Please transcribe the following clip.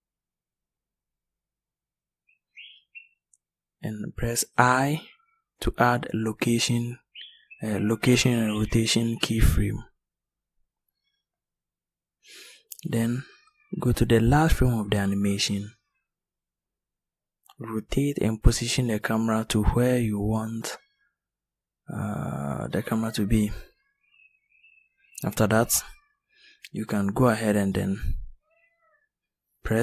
and press I to add a location and rotation keyframe. Then go to the last frame of the animation. Rotate and position the camera to where you want the camera to be. After that, you can go ahead and then